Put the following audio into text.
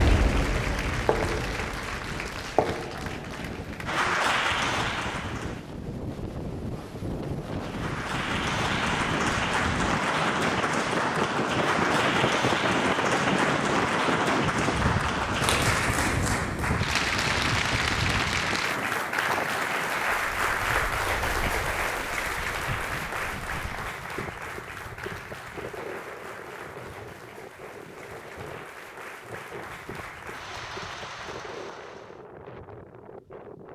(no speech)